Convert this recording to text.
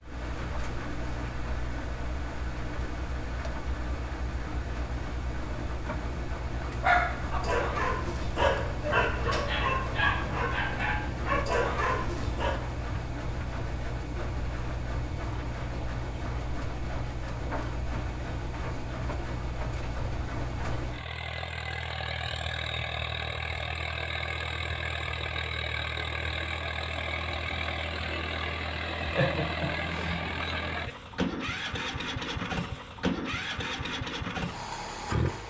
(no speech)